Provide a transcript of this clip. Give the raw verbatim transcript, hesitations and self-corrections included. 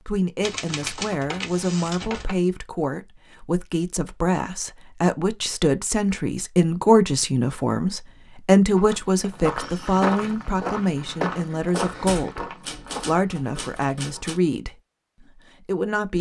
Between it and the square was a marble-paved court with gates of brass, at which stood sentries in gorgeous uniforms, and to which was affixed the following proclamation in letters of gold, large enough for Agnes to read. It would not be